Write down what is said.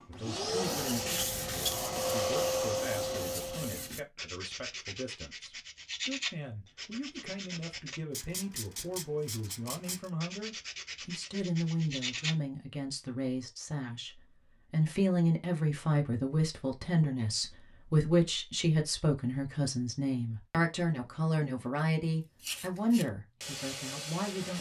Those children who worked so fast that his opponents kept at a respectful distance. Good man, will you be kind enough to give a penny to a poor boy who is yawning from hunger? He stood in the window, drumming against the raised sash, and feeling in every fiber the wistful tenderness with which she had spoken her cousin's name. Character, no color, no variety. I wonder, he broke out, why you don't